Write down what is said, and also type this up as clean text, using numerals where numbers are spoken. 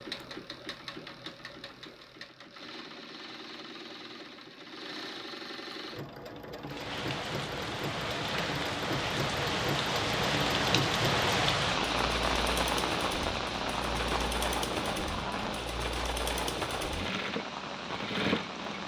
(no speech)